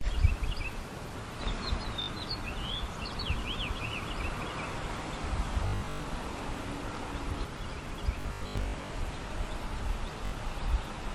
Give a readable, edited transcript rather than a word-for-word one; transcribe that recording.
(no speech)